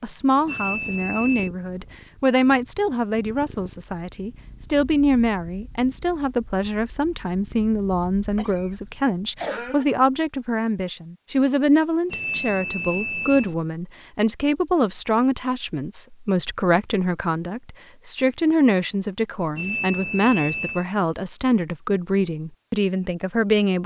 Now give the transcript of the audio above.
a small house in their own neighbourhood, where they might still have Lady Russell's society, still be near Mary, and still have the pleasure of sometimes seeing the lawns and groves of Kellynch, was the object of her ambition. She was a benevolent, charitable, good woman, and capable of strong attachments, most correct in her conduct, strict in her notions of decorum, and with manners that were held a standard of good breeding. You could even think of her being able